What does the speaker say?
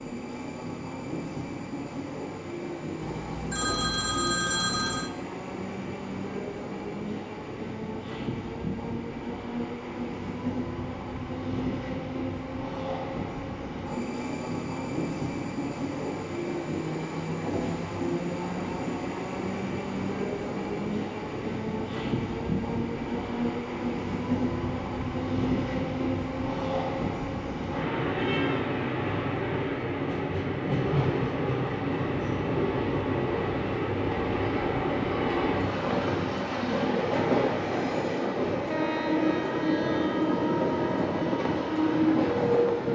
(no speech)